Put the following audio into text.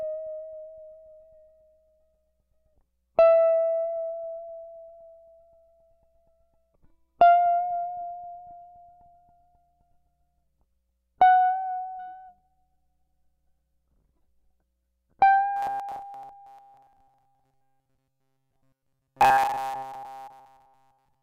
(no speech)